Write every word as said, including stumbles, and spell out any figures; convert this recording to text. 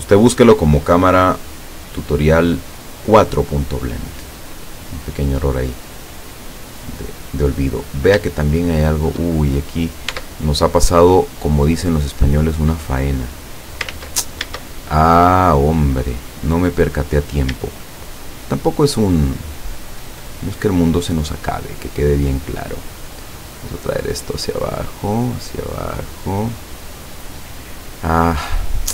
Usted búsquelo como cámara tutorial cuatro punto blend. Un pequeño error ahí de, de olvido. Vea que también hay algo. Uy, aquí nos ha pasado, como dicen los españoles, una faena. Ah, hombre, no me percaté a tiempo. Tampoco es un... No es que el mundo se nos acabe, que quede bien claro. Vamos a traer esto hacia abajo, hacia abajo. Ah,